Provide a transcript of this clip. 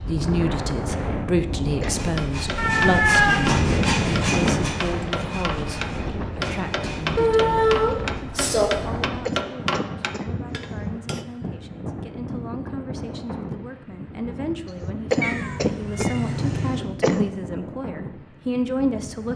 These nudities, brutally exposed, bloodstained, and faces filled with holes, attracted and detained. Stop. Get into long conversations with the workmen, and eventually, when he found that he was somewhat too casual to please his employer, he enjoined us to look